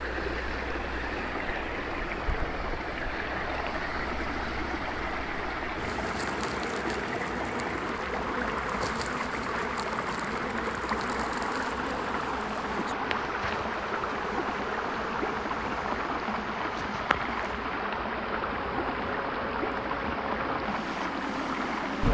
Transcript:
(no speech)